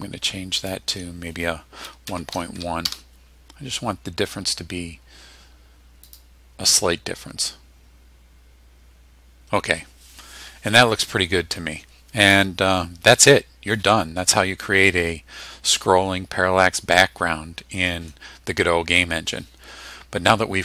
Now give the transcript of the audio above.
I'm going to change that to maybe a 1.1. I just want the difference to be a slight difference. Okay, and that looks pretty good to me. And that's it. You're done. That's how you create a scrolling parallax background in the Godot game engine. But now that we've